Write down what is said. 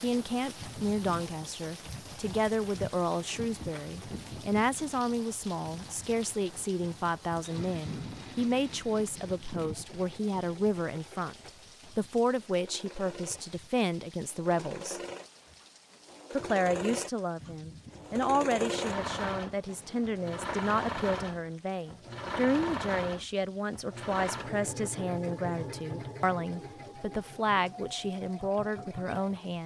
He encamped near Doncaster, together with the Earl of Shrewsbury, and as his army was small, scarcely exceeding 5,000 men, he made choice of a post where he had a river in front, the ford of which he purposed to defend against the rebels. For Clara used to love him, and already she had shown that his tenderness did not appeal to her in vain. During the journey she had once or twice pressed his hand in gratitude, darling, but the flag which she had embroidered with her own hand